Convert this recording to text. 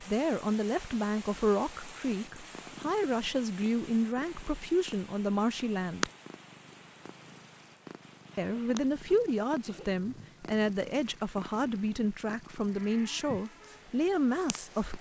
There, on the left bank of a rock creek, high rushes grew in rank profusion on the marshy land. There, within a few yards of them, and at the edge of a hard-beaten track from the main shore, lay a mass of